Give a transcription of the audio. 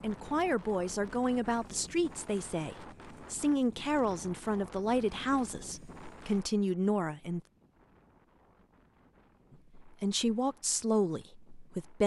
and choir boys are going about the streets, they say, singing carols in front of the lighted houses," continued Nora, and she walked slowly, with